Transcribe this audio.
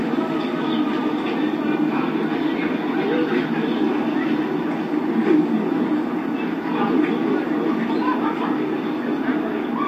(no speech)